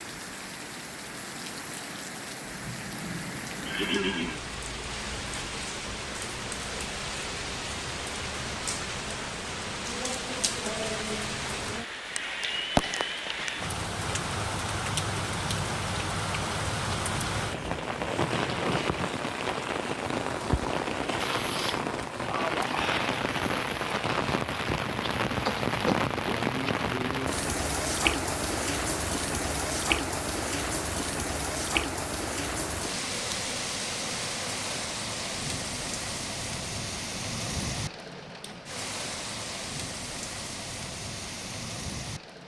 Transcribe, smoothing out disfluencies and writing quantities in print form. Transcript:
(no speech)